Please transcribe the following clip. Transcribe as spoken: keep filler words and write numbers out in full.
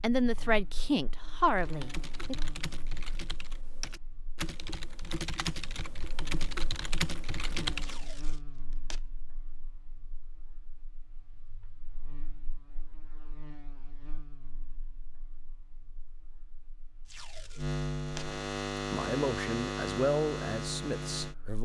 and then the thread kinked horribly. It My emotion, as well as Smith's. Her